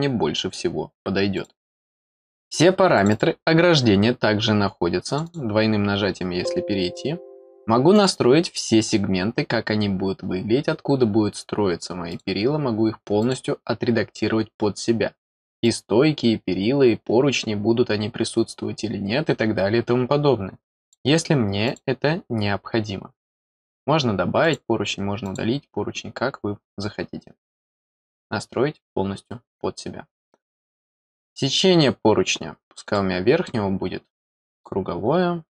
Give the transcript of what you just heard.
мне больше всего подойдет. Все параметры ограждения также находятся. Двойным нажатием, если перейти, могу настроить все сегменты, как они будут выглядеть, откуда будут строиться мои перила. Могу их полностью отредактировать под себя. И стойки, и перила, и поручни, будут они присутствовать или нет, и так далее, и тому подобное. Если мне это необходимо. Можно добавить поручень, можно удалить поручень, как вы захотите. Настроить полностью под себя. Сечение поручня. Пускай у меня верхнего будет круговое,